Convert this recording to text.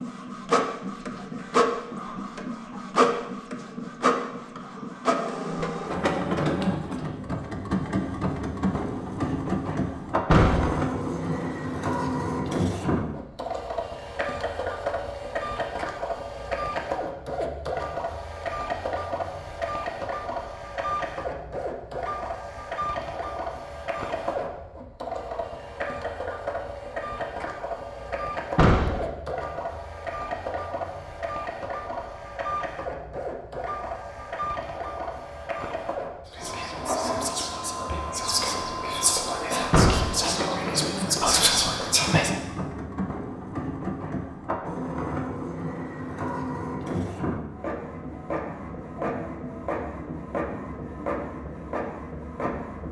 (no speech)